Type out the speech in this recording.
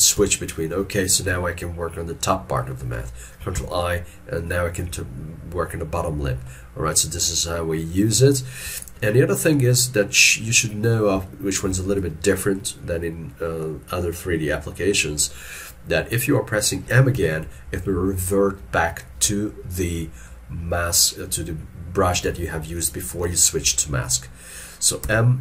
switch between, okay, so now I can work on the top part of the math, Control I, and now I can work on the bottom lip. Alright, so this is how we use it. And the other thing is that you should know of which one's a little bit different than in other 3D applications, that if you are pressing M again, it will revert back to the mask, to the brush that you have used before you switch to mask. So M